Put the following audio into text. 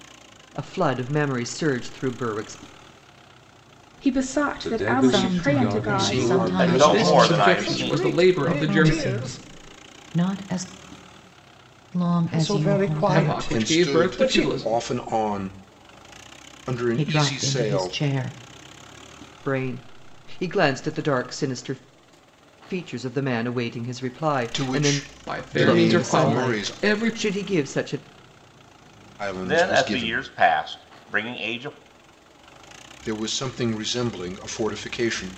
A flood of memories surged through Berwick's. He besought that Alma should pray unto God. And no more than I was the labor of the Germans. Not as long as so very quiet, which gave birth to feudalism. Off and on, under an easy sail. His chair. Brain. He glanced at the dark, sinister features of the man awaiting his reply, to which, and then, by fair means or foul, should he give such a... Then, as the years passed, bringing age of... There was something resembling a fortification.